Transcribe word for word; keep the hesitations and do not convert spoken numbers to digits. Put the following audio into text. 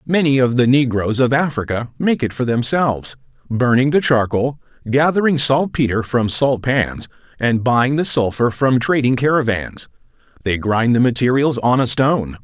Many of the Negroes of Africa make it for themselves, burning the charcoal, gathering saltpeter from salt pans, and buying the sulfur from trading caravans. They grind the materials on a stone,